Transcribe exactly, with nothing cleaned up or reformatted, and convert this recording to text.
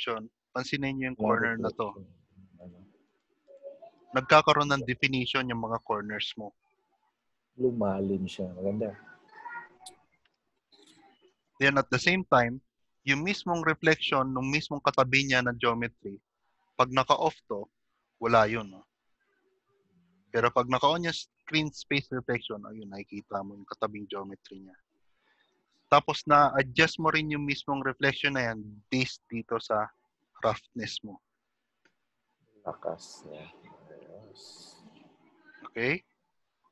question, pansinin niyo yung corner na to. Nagkakaroon ng definition yung mga corners mo. Lumalim siya. Maganda. Then at the same time, yung mismong reflection ng mismong katabi niya ng geometry, pag naka-off to, wala yun. No? Pero pag naka-on yung screen space reflection, ayun, nakikita mo yung katabing geometry niya. Tapos na-adjust mo rin yung mismong reflection na yan based dito sa roughness mo. Lakas niya. Okay?